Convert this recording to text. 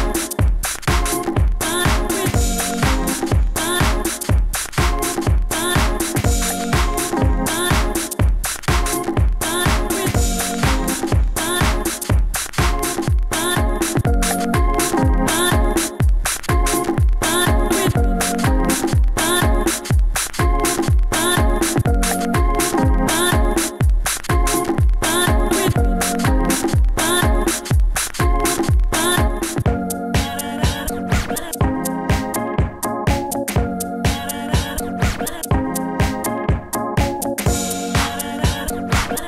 (no speech)